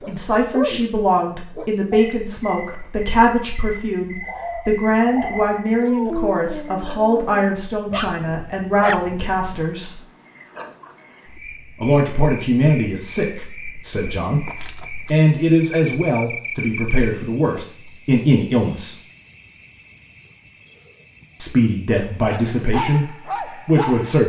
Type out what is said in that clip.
Inside from she belonged, in the bacon smoke, the cabbage perfume, the grand Wagnerian chorus of hulled ironstone china and rattling casters. A large part of humanity is sick, said John, and it is as well to be prepared for the worst in any illness. Speedy death by dissipation, which would certainly